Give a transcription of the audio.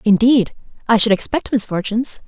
Indeed, I should expect misfortunes.